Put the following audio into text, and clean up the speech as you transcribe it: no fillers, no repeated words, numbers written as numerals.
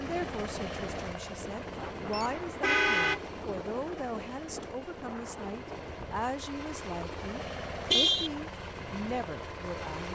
"Therefore, Sir Tristram," she said, "wide as thou canst, for though thou hadst overcome this knight as ye was like me, with thee never would I